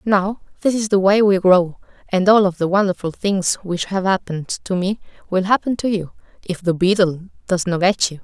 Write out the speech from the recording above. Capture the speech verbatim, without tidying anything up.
Now, this is the way we grow, and all of the wonderful things which have happened to me will happen to you, if the beetle does not get you.